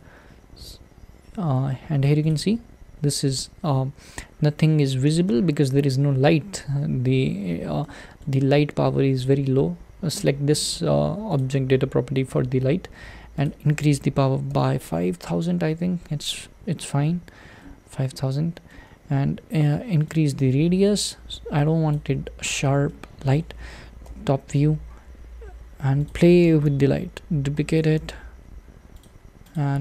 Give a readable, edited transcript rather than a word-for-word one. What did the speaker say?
and here you can see this is nothing is visible because there is no light. The light power is very low. Select this object data property for the light and increase the power by 5000. I think it's fine, 5000, and increase the radius. I don't want it sharp light. Top view and play with the light, duplicate it and